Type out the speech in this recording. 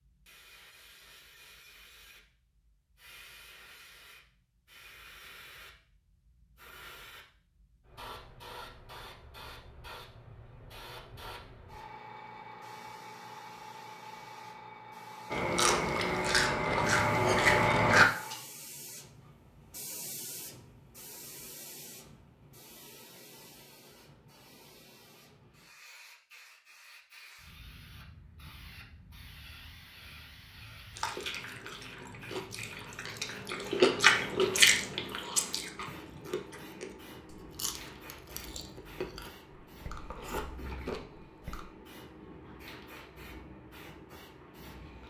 (no speech)